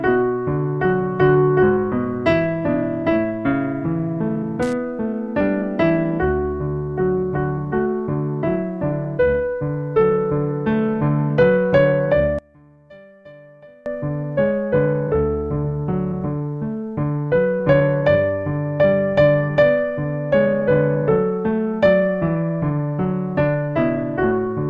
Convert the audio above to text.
(no speech)